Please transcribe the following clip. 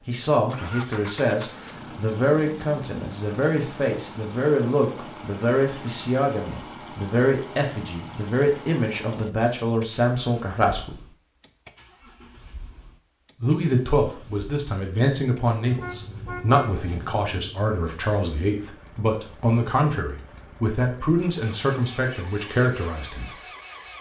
He saw, history says, the very countenance, the very face, the very look, the very physiognomy, the very effigy, the very image of the bachelor Samson Carrasco. Louis XII was this time advancing upon Naples, not with the incautious ardor of Charles VIII, but, on the contrary, with that prudence and circumspection which characterized him.